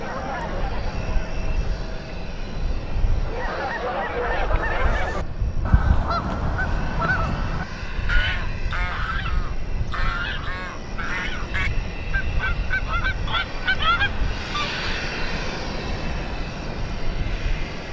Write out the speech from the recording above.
(no speech)